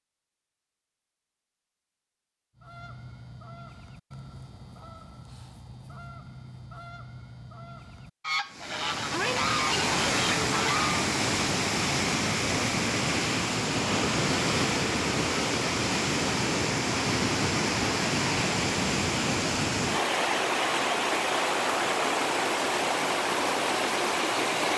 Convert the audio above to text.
(no speech)